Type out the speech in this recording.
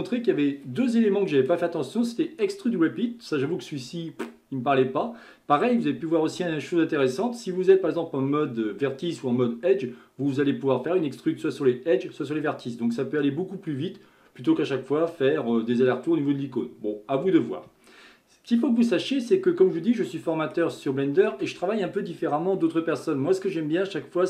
Qu'il y avait deux éléments que j'avais pas fait attention, c'était Extrude Repeat, ça j'avoue que celui-ci il me parlait pas. Pareil, vous avez pu voir aussi une chose intéressante, si vous êtes par exemple en mode vertice ou en mode edge, vous allez pouvoir faire une extrude soit sur les edge, soit sur les vertices, donc ça peut aller beaucoup plus vite plutôt qu'à chaque fois faire des allers-retours au niveau de l'icône. Bon, à vous de voir. Ce qu'il faut que vous sachiez, c'est que comme je vous dis, je suis formateur sur Blender et je travaille un peu différemment d'autres personnes. Moi ce que j'aime bien à chaque fois,